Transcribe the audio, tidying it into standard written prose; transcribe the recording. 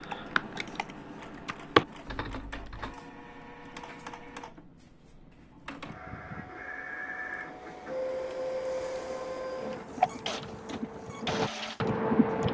(no speech)